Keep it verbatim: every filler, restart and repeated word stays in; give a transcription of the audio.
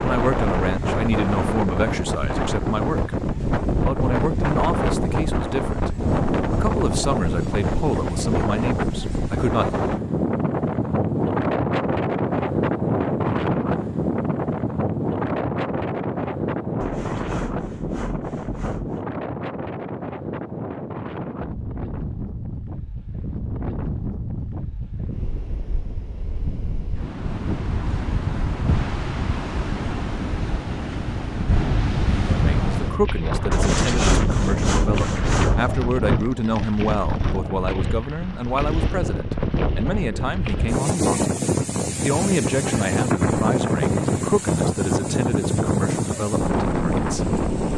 When I worked on a ranch, I needed no form of exercise except my work. But when I worked in an office, the case was different. A couple of summers I played polo with some of my neighbors. I could not... crookedness that is intended as commercial development. Afterward, I grew to know him well, both while I was governor and while I was president, and many a time he came on and talked to me. The only objection I have to the prize ring is the crookedness that is intended as commercial development in markets.